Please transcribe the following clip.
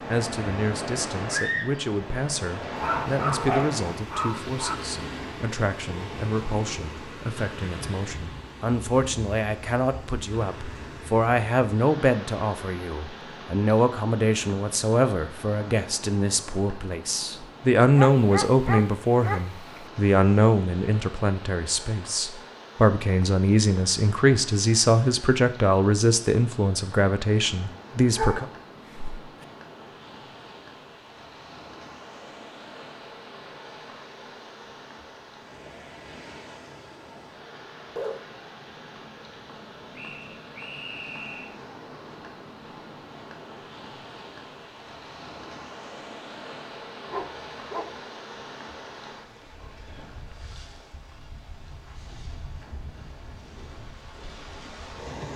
As to the nearest distance at which it would pass her, that must be the result of two forces, attraction and repulsion, affecting its motion. Unfortunately, I cannot put you up, for I have no bed to offer you, and no accommodation whatsoever for a guest in this poor place. The unknown was opening before him, the unknown in interplanetary space. Barbicane's uneasiness increased as he saw his projectile resist the influence of gravitation. These